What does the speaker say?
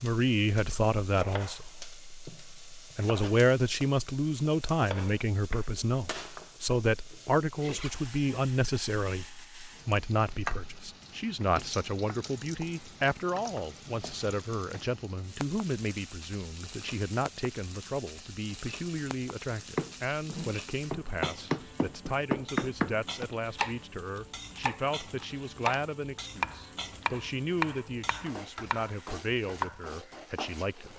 Marie had thought of that also, and was aware that she must lose no time in making her purpose known, so that articles which would be unnecessary might not be purchased. "She's not such a wonderful beauty, after all," once said of her a gentleman to whom it may be presumed that she had not taken the trouble to be peculiarly attractive. And when it came to pass that tidings of his debts at last reached her, she felt that she was glad of an excuse, though she knew that the excuse would not have prevailed with her had she liked him.